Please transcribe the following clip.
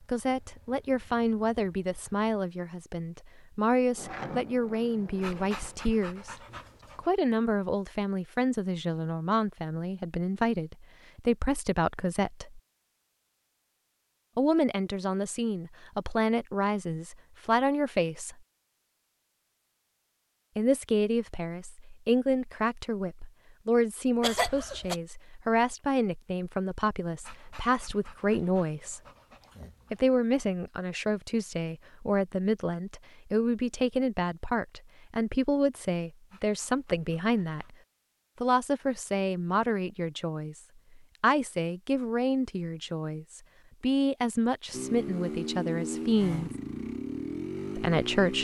Cosette, let your fine weather be the smile of your husband. Marius, let your rain be your wife's tears. Quite a number of old family friends of the Gillenormand family had been invited. They pressed about Cosette. A woman enters on the scene. A planet rises. Flat on your face. In this gaiety of Paris, England cracked her whip. Lord Seymour's post-chaise, harassed by a nickname from the populace, passed with great noise. If they were missing on a Shrove Tuesday or at the Mid-Lent, it would be taken in bad part, and people would say, "There's something behind that." Philosophers say, "Moderate your joys." I say, "Give rein to your joys. Be as much smitten with each other as fiends." And at church,